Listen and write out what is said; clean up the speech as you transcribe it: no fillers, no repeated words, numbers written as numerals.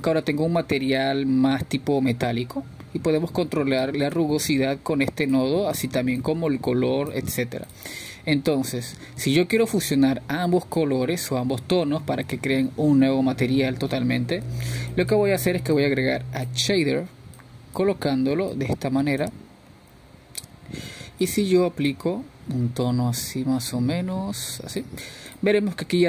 Ahora tengo un material más tipo metálico y podemos controlar la rugosidad con este nodo, así también como el color, etcétera. Entonces, si yo quiero fusionar ambos colores o ambos tonos para que creen un nuevo material totalmente, lo que voy a hacer es que voy a agregar a shader colocándolo de esta manera. Y si yo aplico un tono así más o menos, así, veremos que aquí ya